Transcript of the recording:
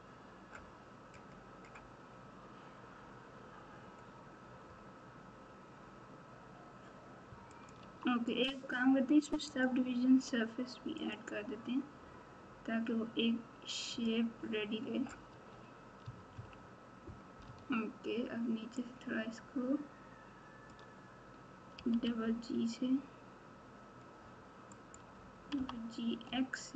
Okay, एक काम करते हैं, इसमें सब डिवीजन सरफेस भी ऐड कर देते हैं ताकि वो एक शेप रेडी रहे। ओके, अब नीचे से थोड़ा इसको डबल जी से GX